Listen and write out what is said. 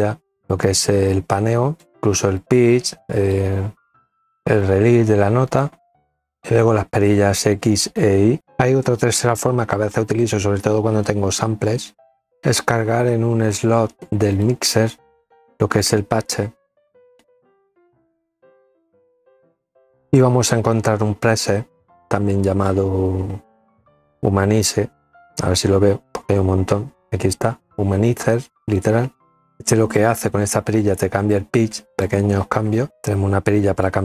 lo que es el paneo, incluso el pitch, el release de la nota, y luego las perillas X e Y. Hay otra tercera forma que a veces utilizo, sobre todo cuando tengo samples, es cargar en un slot del mixer lo que es el patch. Y vamos a encontrar un preset, también llamado Humanize, a ver si lo veo, porque hay un montón. Aquí está, Humanizer, literal. Este lo que hace con esta perilla te cambia el pitch, pequeños cambios. Tenemos una perilla para cambiar